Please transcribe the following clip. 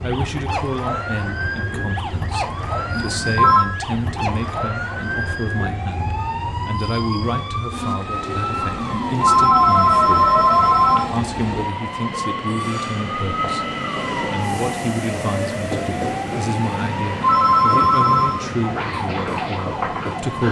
I wish you to call on N in confidence, to say I intend to make her an offer of my hand, and that I will write to her father to that effect instant and full, and ask him whether he thinks it will be to any purpose, and what he would advise me to do. This is my idea of the only true love, to call